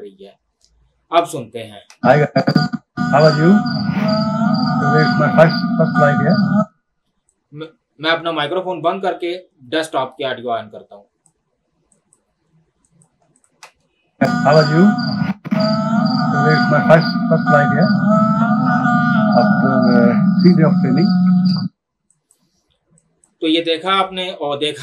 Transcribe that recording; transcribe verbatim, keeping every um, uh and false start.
रही है। अब सुनते हैं। Hi guys, how are you? My first first live है। मैं, मैं अपना माइक्रोफोन बंद करके डेस्कटॉप के ऑडियो ऑन करता हूँ। How are you? My first first live है after three day of training। तो ये देखा आपने और देखा